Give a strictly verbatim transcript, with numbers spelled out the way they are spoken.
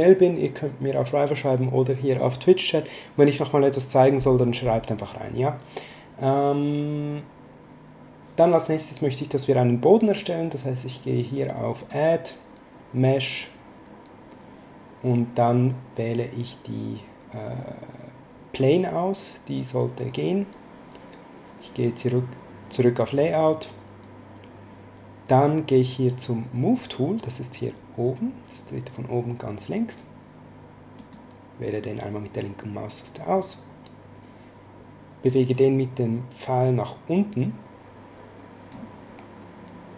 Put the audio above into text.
bin. Ihr könnt mir auf River schreiben oder hier auf Twitch-Chat. Wenn ich nochmal etwas zeigen soll, dann schreibt einfach rein, ja. Ähm, dann als nächstes möchte ich, dass wir einen Boden erstellen. Das heißt, ich gehe hier auf Add, Mesh und dann wähle ich die äh, Plane aus. Die sollte gehen. Ich gehe zurück, zurück auf Layout. Dann gehe ich hier zum Move Tool, das ist hier oben, das dritte von oben ganz links. Wähle den einmal mit der linken Maustaste aus. Bewege den mit dem Pfeil nach unten.